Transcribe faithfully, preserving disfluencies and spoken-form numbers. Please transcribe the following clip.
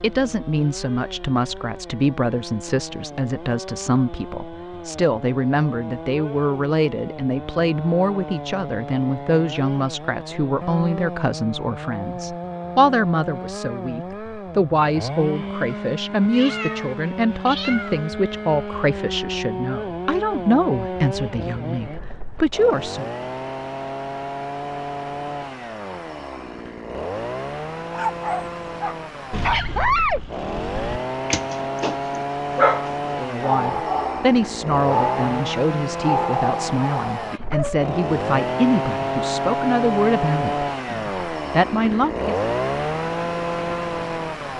It doesn't mean so much to muskrats to be brothers and sisters as it does to some people. Still, they remembered that they were related, and they played more with each other than with those young muskrats who were only their cousins or friends. While their mother was so weak, the wise old crayfish amused the children and taught them things which all crayfishes should know. "I don't know," answered the young mink, "but you are so..." Then he snarled at them and showed his teeth without smiling, and said he would fight anybody who spoke another word about it. That might not get